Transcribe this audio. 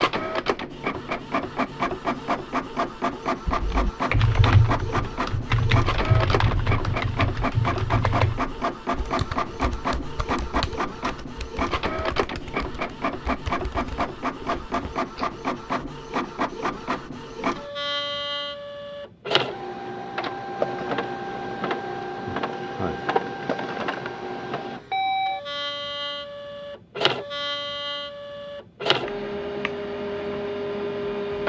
(no speech)